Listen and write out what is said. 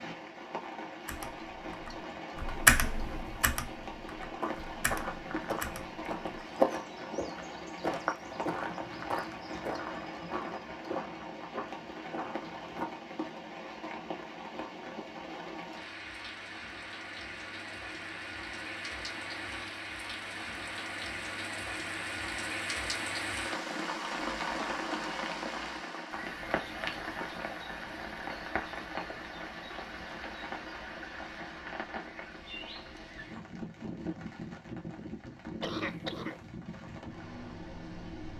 (no speech)